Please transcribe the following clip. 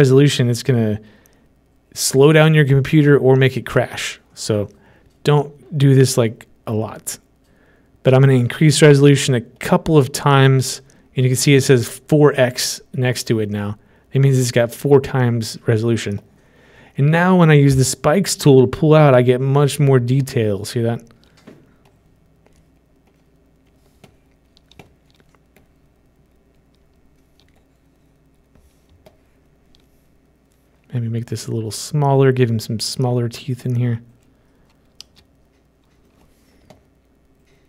resolution, it's going to slow down your computer or make it crash. So don't do this like a lot. But I'm going to increase resolution a couple of times, and you can see it says 4x next to it now. It means it's got 4 times resolution. And now when I use the spikes tool to pull out, I get much more detail. See that? Maybe make this a little smaller, give him some smaller teeth in here.